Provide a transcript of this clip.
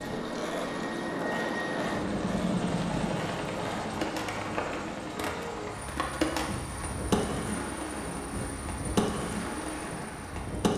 (no speech)